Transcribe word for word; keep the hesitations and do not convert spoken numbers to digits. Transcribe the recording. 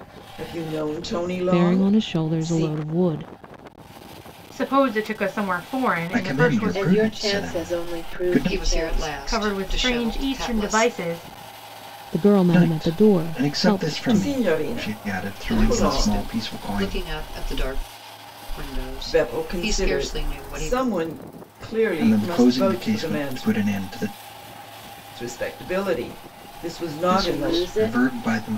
Have you known Tony long? Bearing on his shoulders a load of wood. Suppose it took us somewhere foreign, and the first was and your chance has only proved he was here at last, covered with strange Eastern devices. The girl met him at the door. And accept this from me, she added, throwing a small peaceful coin. Looking up at the dark windows, Beppo he scarcely knew what he someone clearly and then closing the casement to put an end to the respectability. This was not in the verb by the